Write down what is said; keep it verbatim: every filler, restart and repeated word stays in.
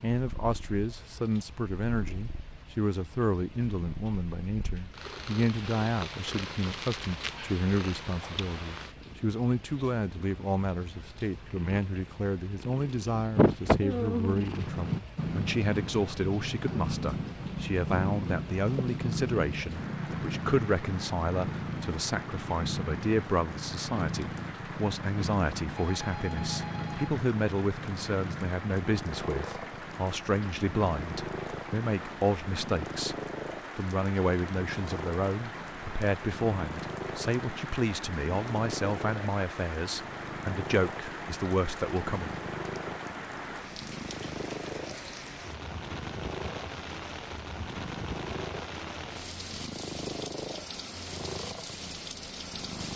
Anne of Austria's sudden spurt of energy (she was a thoroughly indolent woman by nature) began to die out as she became accustomed to her new responsibilities. She was only too glad to leave all matters of state to a man who declared that his only desire was to save her worry and trouble. When she had exhausted all she could muster, she avowed that the only consideration which could reconcile her to the sacrifice of her dear brother's society was anxiety for his happiness. People who meddle with concerns they have no business with are strangely blind. They make odd mistakes, from running away with notions of their own, prepared beforehand. Say what you please to me on myself and my affairs, and a joke is the worst that will come of it.